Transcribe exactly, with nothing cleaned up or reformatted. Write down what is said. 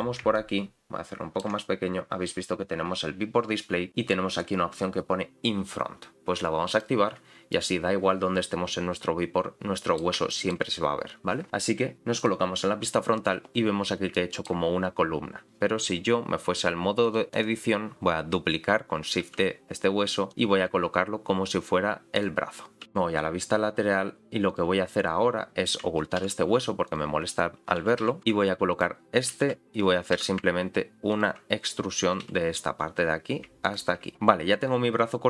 Vamos por aquí, voy a hacerlo un poco más pequeño, habéis visto que tenemos el Viewport Display y tenemos aquí una opción que pone In Front, pues la vamos a activar y así da igual donde estemos en nuestro viewport, nuestro hueso siempre se va a ver, ¿vale? Así que nos colocamos en la vista frontal y vemos aquí que he hecho como una columna, pero si yo me fuese al modo de edición voy a duplicar con Shift T este hueso y voy a colocarlo como si fuera el brazo. Me voy a la vista lateral y lo que voy a hacer ahora es ocultar este hueso porque me molesta al verlo y voy a colocar este y voy a hacer simplemente una extrusión de esta parte de aquí hasta aquí. Vale, ya tengo mi brazo colocado.